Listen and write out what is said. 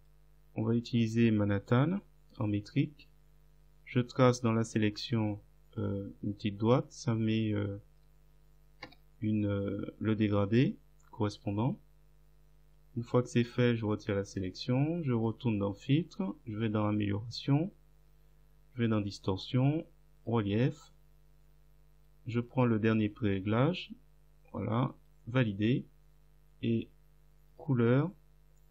On va utiliser Manhattan en métrique. Je trace dans la sélection une petite droite, ça met le dégradé correspondant. Une fois que c'est fait, je retire la sélection, je retourne dans Filtre, je vais dans Amélioration, je vais dans Distorsion, Relief, je prends le dernier pré-réglage, voilà, Valider, et Couleur,